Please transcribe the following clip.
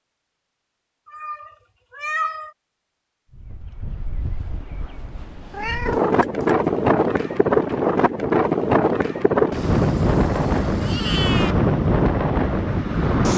(no speech)